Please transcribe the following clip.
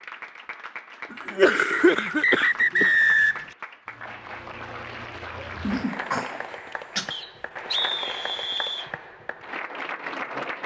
(no speech)